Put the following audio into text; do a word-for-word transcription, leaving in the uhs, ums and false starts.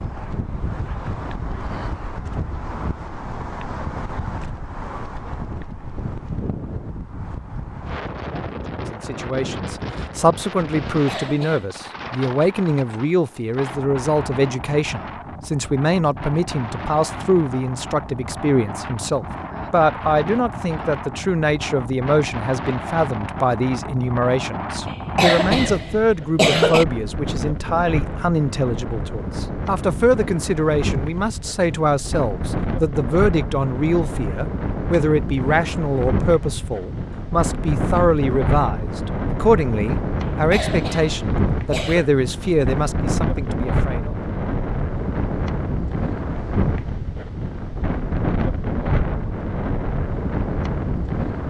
Situations subsequently proved to be nervous. The awakening of real fear is the result of education, since we may not permit him to pass through the instructive experience himself. But I do not think that the true nature of the emotion has been fathomed by these enumerations. There remains a third group of phobias which is entirely unintelligible to us. After further consideration, we must say to ourselves that the verdict on real fear, whether it be rational or purposeful, must be thoroughly revised. Accordingly, our expectation that where there is fear there must be something to be afraid of.